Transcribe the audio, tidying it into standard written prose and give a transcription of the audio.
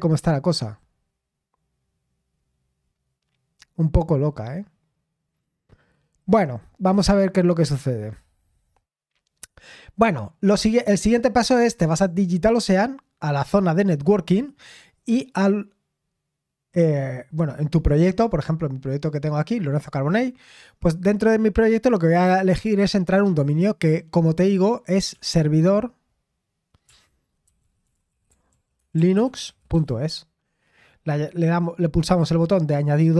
cómo está la cosa. Un poco loca, ¿eh? Bueno, vamos a ver qué es lo que sucede. Bueno, el siguiente paso es, te vas a DigitalOcean, a la zona de networking y bueno, en tu proyecto, por ejemplo, en mi proyecto que tengo aquí, Lorenzo Carbonell, pues dentro de mi proyecto lo que voy a elegir es entrar en un dominio que, como te digo, es servidor linux.es. Le pulsamos el botón de añadir